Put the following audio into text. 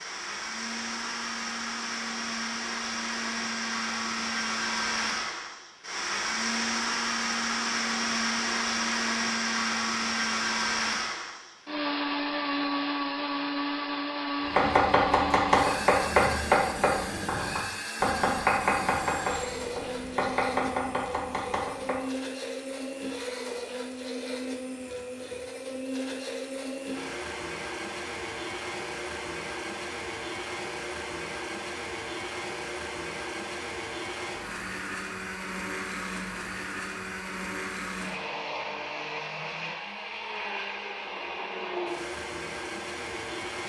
(no speech)